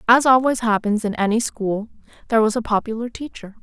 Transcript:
As always happens in any school, there was a popular teacher.